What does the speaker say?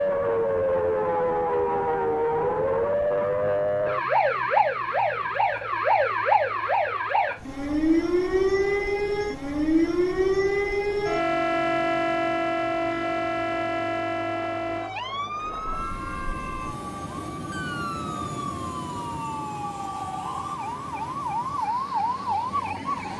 (no speech)